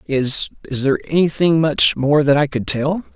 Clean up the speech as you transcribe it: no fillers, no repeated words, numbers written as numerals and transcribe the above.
Is there anything much more that I could tell?